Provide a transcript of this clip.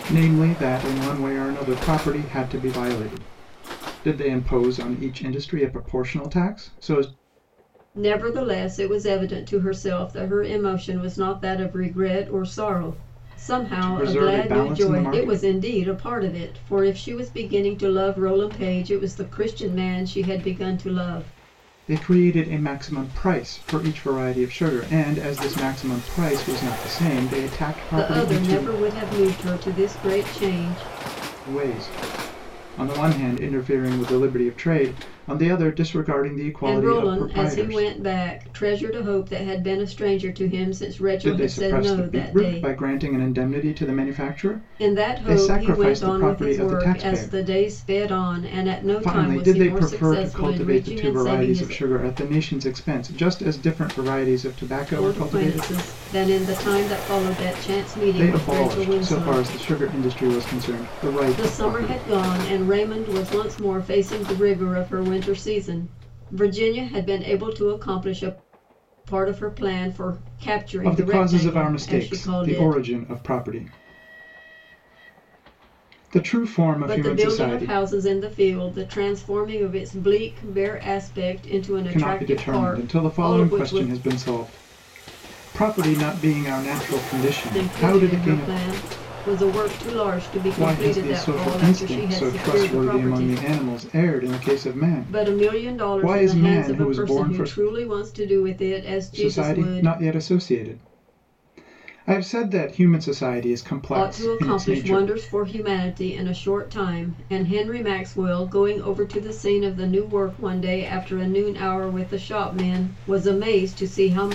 namely that in one way or another property had to be violated. Did they impose on each industry a proportional tax? Nevertheless, it was evident to herself that her emotion was not that of regret or sorrow. Somehow, a glad new joy, it was indeed a part of it, for if she was beginning to love Roland Page, it was the Christian man she had begun to love. They created a maximum price for each variety of sugar, and as this maximum price was not the same, they attacked property in 2 ways. The other never would have moved her to this great change. On the one hand, interfering with the liberty of trade, on the other, disregarding the equality of proprietors. And Roland, as he went back, treasured a hope that had been a stranger to him since Reginald had said no that day. Did they suppress the beet root by granting an indemnity to the manufacturer? In that hope, he went on with his work as the days sped on, and at no time was he more successful in reaching and saving his... Finally, did they prefer to cultivate the 2 varieties of sugar at the nation's expense, just as different varieties of tobacco were cultivated? Than in the time that followed that chance meeting with Rachel Winslow. So far as the sugar industry was concerned, the right The summer had gone, and Raymond was once more facing the rigor of her winter season. Virginia had been able to accomplish a part of her plan for capturing the causes of our mistakes, the origin of property. The true form of human society. But the building of houses in the field, the transforming of its bleak, bare aspect into an attractive park, cannot be determined until the following question has been solved. Property not being our natural condition, how did it gain it? Was a work too large to be completed that fall after she had secured the property. Among the animals erred in the case of man? But $1 million in the hands of a person who truly wants to do with it as Jesus society would. Not yet associated. I have said that human society is complex ought to accomplish wonders for humanity in a short time, and Henry Maxwell, going over to the scene of the new work one day after a noon hour with the shopmen, was amazed to see how